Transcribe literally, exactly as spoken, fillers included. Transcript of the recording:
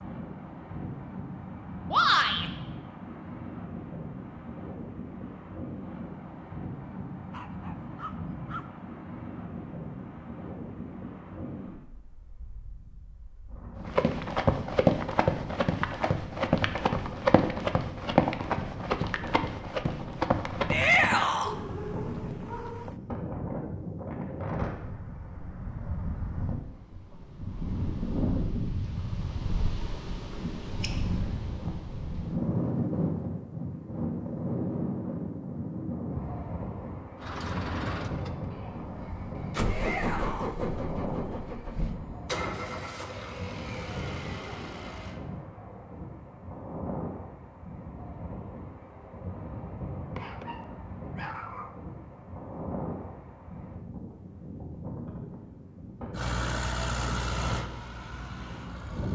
Why?